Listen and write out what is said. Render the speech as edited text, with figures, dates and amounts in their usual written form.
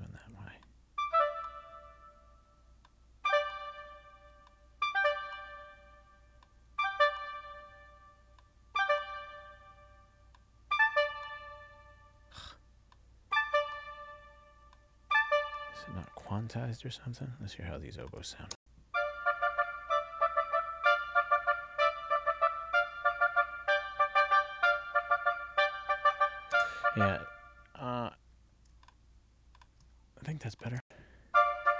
Going that way. Is it not quantized or something? Let's hear how these oboes sound. Yeah, I think that's better.